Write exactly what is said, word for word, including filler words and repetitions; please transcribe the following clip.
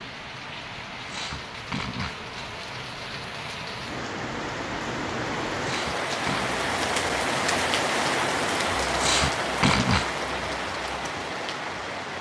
(no speech)